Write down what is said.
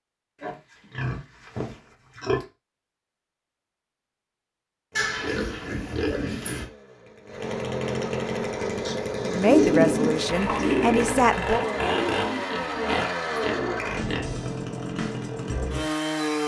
Made the resolution, and he sat bolt.